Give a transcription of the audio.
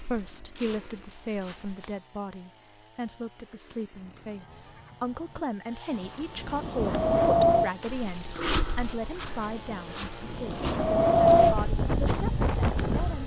First he lifted the sail from the dead body and looked at the sleeping face. Uncle Clem and Henny each caught hold of the foot of Raggedy Andy and let him slide down into the hole under the dead body. The step-bed dead